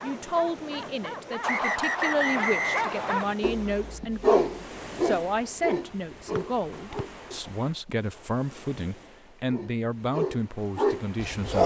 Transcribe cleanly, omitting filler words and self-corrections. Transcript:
You told me in it that you particularly wished to get the money in notes and gold, so I sent notes and gold. Once get a firm footing, and they are bound to impose the conditions on